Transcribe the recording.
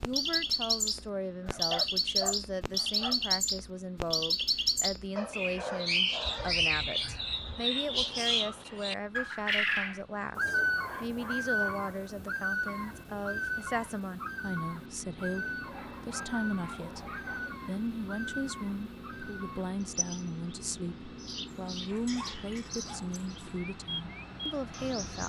Hilbert tells a story of himself which shows that the same practice was in vogue at the installation of an abbot. Maybe it will carry us to where every shadow comes at last. Maybe these are the waters of the fountains of Sassamon. I know, said Hale. There's time enough yet. Then he went to his room, pulled the blinds down and went to sleep, while the room played with his name through the town. The symbol of Hale fell.